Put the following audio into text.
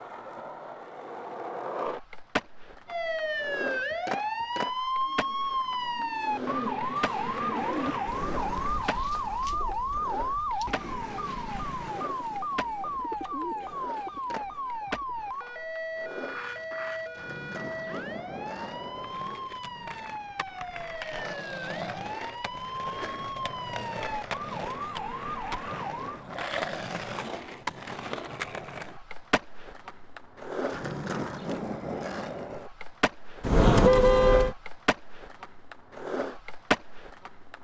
(no speech)